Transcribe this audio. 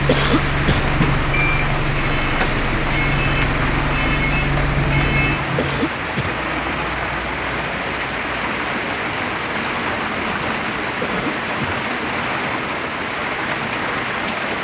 (no speech)